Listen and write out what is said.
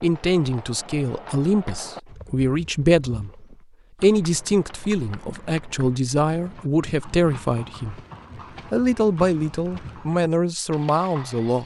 Intending to scale Olympus, we reach Bedlam. Any distinct feeling of actual desire would have terrified him. Little by little, Manners surmounts the law.